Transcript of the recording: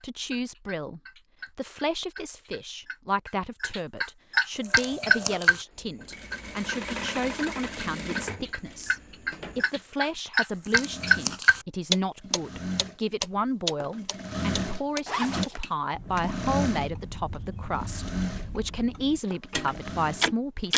to choose brill. The flesh of this fish, like that of turbot, should be of a yellowish tint, and should be chosen on account of its thickness. If the flesh has a bluish tint, it is not good. Give it one boil, and pour it into the pie by a hole made at the top of the crust, which can easily be covered by a small piece